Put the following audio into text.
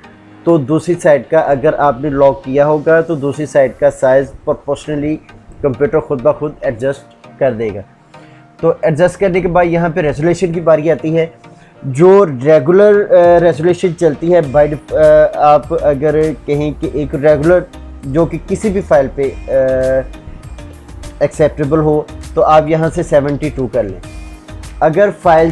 तो दूसरी साइड का अगर आपने लॉक किया होगा तो दूसरी साइड का साइज़ प्रोपोर्शनली कंप्यूटर खुद ब खुद एडजस्ट कर देगा। तो एडजस्ट करने के बाद यहाँ पे रेजोल्यूशन की बारी आती है। जो रेगुलर रेजोल्यूशन चलती है बाय आप अगर कहें कि एक रेगुलर जो कि किसी भी फाइल पे एक्सेप्टेबल हो तो आप यहाँ से 72 कर लें। अगर फाइल